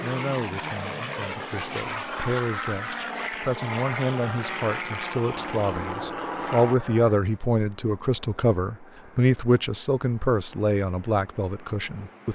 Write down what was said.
No, returned Monte Cristo, pale as death, pressing one hand on his heart to still its throbbings, while with the other he pointed to a crystal cover, beneath which a silken purse lay on a black velvet cushion.